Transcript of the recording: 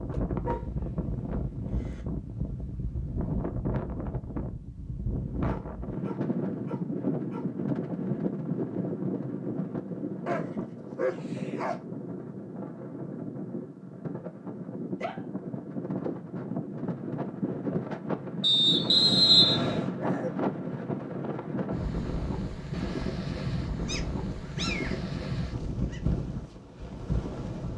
(no speech)